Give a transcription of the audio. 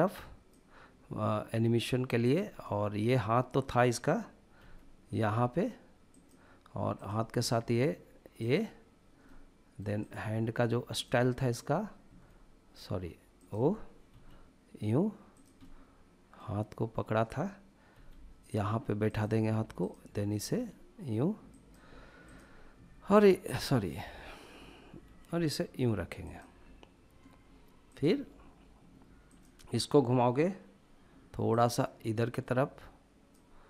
Animation के लिए। और ये हाथ तो था इसका यहाँ पे, और हाथ के साथ ये देन हैंड का जो स्टाइल था इसका, सॉरी वो यूँ हाथ को पकड़ा था, यहाँ पे बैठा देंगे हाथ को, देन इसे यूँ और इसे यूँ रखेंगे। फिर इसको घुमाओगे थोड़ा सा इधर की तरफ,